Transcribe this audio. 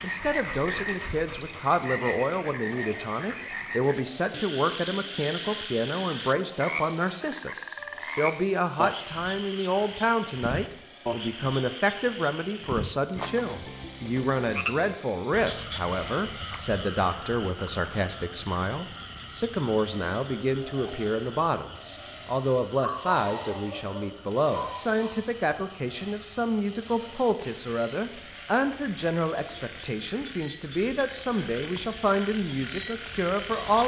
Instead of dosing the kids with cod liver oil when they need a tonic, they will be set to work at a mechanical piano and braced up on Narcissus. There'll be a hot time in the old town tonight. It'll become an effective remedy for a sudden chill. You run a dreadful risk, however, said the doctor with a sarcastic smile. Sycamores now begin to appear in the bottles, although of less size than we shall meet below. Scientific application of some musical poultice or other, and the general expectation seems to be that someday we shall find in music a cure for all